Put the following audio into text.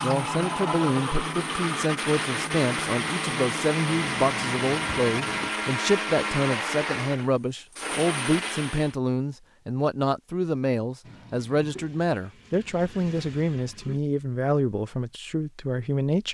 Well, Senator Balloon put 15 cents worth of stamps on each of those 7 huge boxes of old clothes and shipped that ton of second-hand rubbish, old boots and pantaloons, and whatnot through the mails as registered matter. Their trifling disagreement is to me even valuable from its truth to our human nature.